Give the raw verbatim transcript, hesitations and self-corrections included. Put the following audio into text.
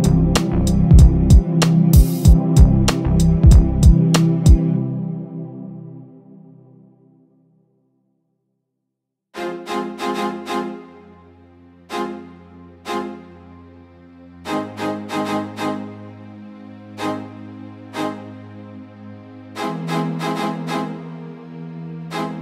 (no speech)